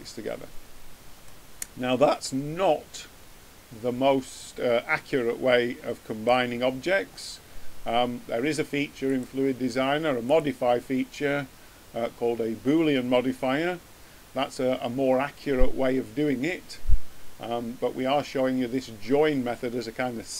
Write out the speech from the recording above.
together. Now that's not the most accurate way of combining objects. There is a feature in Fluid Designer, a modify feature called a Boolean modifier. That's a more accurate way of doing it, but we are showing you this join method as a kind of